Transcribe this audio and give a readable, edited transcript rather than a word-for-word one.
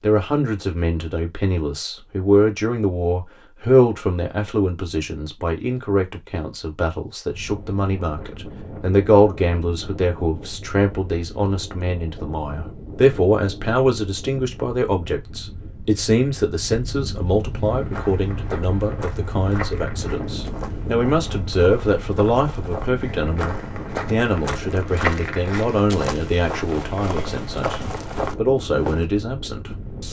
There are hundreds of men today penniless who were, during the war, hurled from their affluent positions by incorrect accounts of battles that shook the money market, and the gold gamblers with their hooves trampled these honest men into the mire. Therefore, as powers are distinguished by their objects, it seems that the senses are multiplied according to the number of the kinds of accidents. Now we must observe that for the life of a perfect animal, the animal should apprehend a thing not only at the actual time of sensation, but also when it is absent.